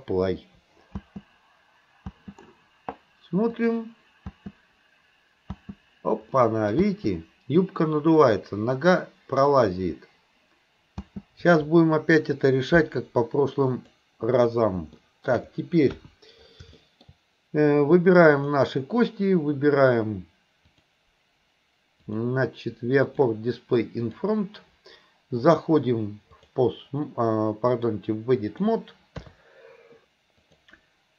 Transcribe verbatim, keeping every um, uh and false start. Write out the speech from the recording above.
Play. Смотрим. Опа-на, видите? Юбка надувается, нога пролазит. Сейчас будем опять это решать, как по прошлым разам. Так, теперь э, выбираем наши кости, выбираем, значит, Viewport Display in Front. Заходим в, post, э, пардонте, в Edit Mode.